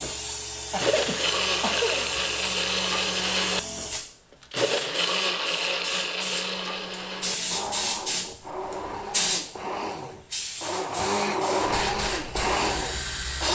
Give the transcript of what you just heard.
(no speech)